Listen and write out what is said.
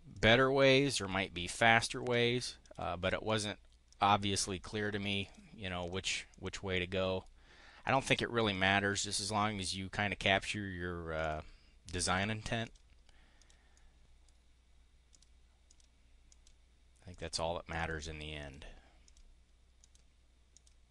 better ways, there might be faster ways, but it wasn't obviously clear to me, you know, which way to go. I don't think it really matters, just as long as you kind of capture your design intent. I think that's all that matters in the end.